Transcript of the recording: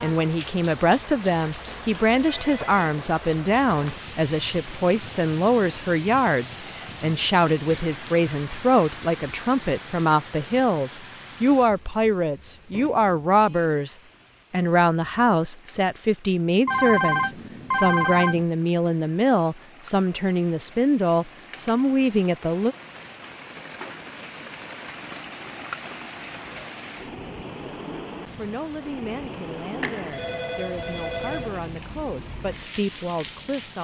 and when he came abreast of them, he brandished his arms up and down, as a ship hoists and lowers her yards, and shouted with his brazen throat like a trumpet from off the hills, "You are pirates! You are robbers!" And round the house sat 50 maidservants, some grinding the meal in the mill, some turning the spindle, some weaving at the loom. For no living man can land there. There is no harbor on the coast, but steep-walled cliffs